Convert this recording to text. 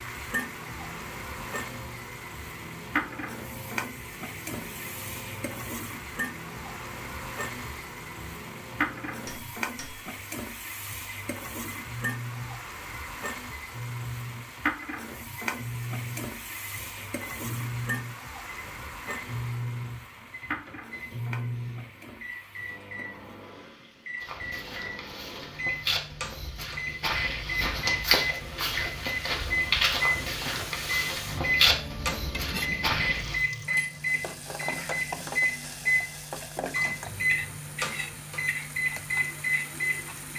(no speech)